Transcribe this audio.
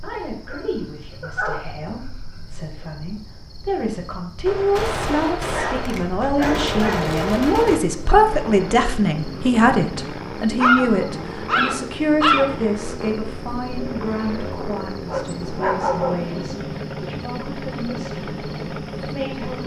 I agree with you, Mr. Hale, said Fanny. There is a continual smell of steam and oily machinery, and the noise is perfectly deafening. He had it, and he knew it, and the security of this gave a fine, grand quietness to his voice and ways, which welcomed the mystery, made him